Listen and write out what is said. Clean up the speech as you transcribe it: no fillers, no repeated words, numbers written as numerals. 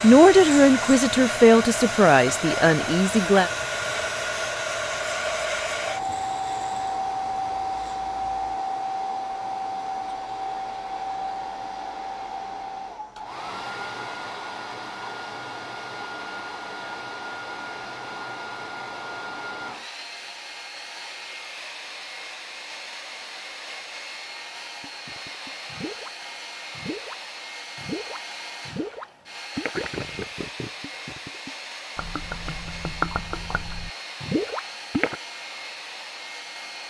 Nor did her inquisitor fail to surprise the uneasy glance.